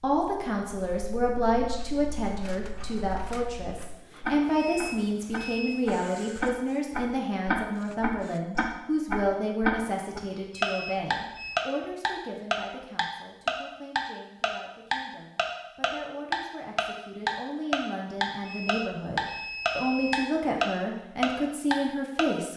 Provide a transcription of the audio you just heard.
All the counselors were obliged to attend her to that fortress, and by this means became in reality prisoners in the hands of Northumberland, whose will they were necessitated to obey. Orders were given by the council to proclaim Jane throughout the kingdom, but their orders were executed only in London and the neighbourhood, only to look at her, and could see in her face